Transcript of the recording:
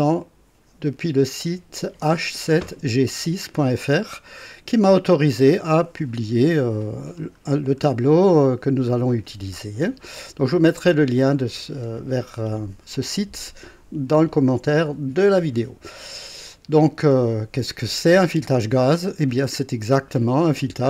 depuis le site h7g6.fr qui m'a autorisé à publier le tableau que nous allons utiliser. Donc je vous mettrai le lien vers ce site dans le commentaire de la vidéo. Donc qu'est-ce que c'est un filetage gaz? Eh bien c'est exactement un filetage